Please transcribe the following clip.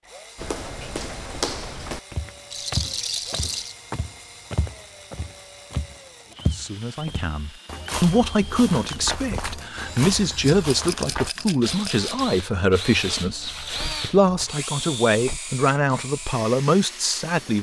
As soon as I can. And what I could not expect. Mrs. Jervis looked like a fool as much as I for her officiousness. At last I got away and ran out of the parlour most sadly